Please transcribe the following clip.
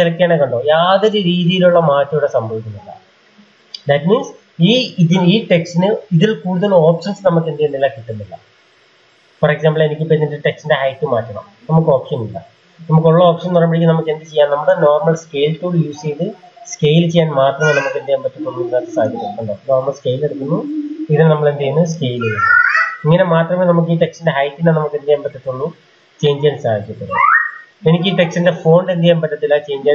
Select ചെയ്യണ കണ്ടോ, യാതൊരു രീതിയിലുള്ള മാറ്റം ഇവിടെ സംഭവിക്കുന്നില്ല. ദാറ്റ് മീൻസ് ഈ ടെക്സ്റ്റിന് ഇതിൽ കൂടുതൽ ഓപ്ഷൻസ് നമുക്ക് എന്ത് ചെയ്യുന്നില്ല, കിട്ടുന്നില്ല. ഫോർ എക്സാമ്പിൾ എനിക്കിപ്പോൾ ഇതിന്റെ ടെക്സ്റ്റിന്റെ ഹൈറ്റ് മാറ്റണം, നമുക്ക് ഓപ്ഷൻ ഇല്ല. നമുക്കുള്ള ഓപ്ഷൻ എന്ന് പറയുമ്പോഴേക്കും നമുക്ക് എന്ത് ചെയ്യാം, നമ്മുടെ നോർമൽ സ്കെയിൽ ടൂൾ യൂസ് ചെയ്ത് സ്കെയിൽ ചെയ്യാൻ മാത്രമേ നമുക്ക് എന്ത് ചെയ്യാൻ പറ്റുള്ളൂ ഇന്നത്തെ സാഹചര്യം. കണ്ടോ, നോർമൽ സ്കെയിൽ എടുക്കുന്നു, ഇത് നമ്മൾ എന്ത് ചെയ്യുന്നു, സ്കെയിൽ ചെയ്യുന്നു. ഇങ്ങനെ മാത്രമേ നമുക്ക് ഈ ടെക്സ്റ്റിന്റെ ഹൈറ്റിനെ നമുക്ക് എന്ത് ചെയ്യാൻ പറ്റത്തുള്ളൂ, ചേഞ്ച് ചെയ്യാൻ സാധിക്കത്തുള്ളൂ. എനിക്ക് ഈ ടെക്സ്റ്റിന്റെ ഫോണ്ട് എന്ത് ചെയ്യാൻ പറ്റത്തില്ല, ചേഞ്ച്